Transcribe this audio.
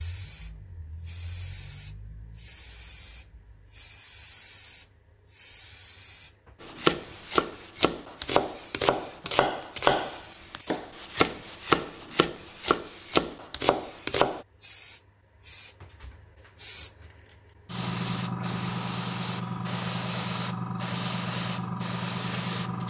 (no speech)